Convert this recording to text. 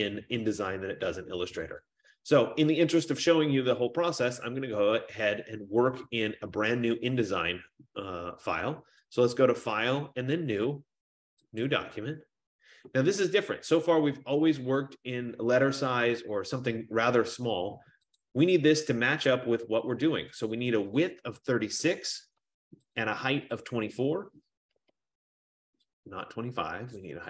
in InDesign than it does in Illustrator. So in the interest of showing you the whole process, I'm going to go ahead and work in a brand new InDesign file. So let's go to File and then New Document. Now this is different. So far, we've always worked in letter size or something rather small. We need this to match up with what we're doing. So we need a width of 36 and a height of 24. Not 25, we need a height